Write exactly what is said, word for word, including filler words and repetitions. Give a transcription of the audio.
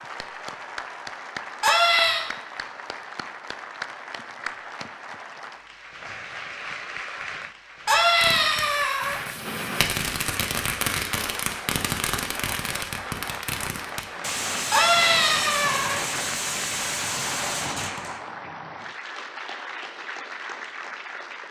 (no speech)